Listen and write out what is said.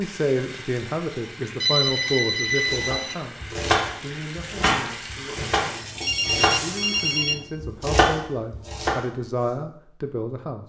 We say the inhabited is the final cause of this or that chance, bringing nothing the inconveniences of household life had a desire to build a house.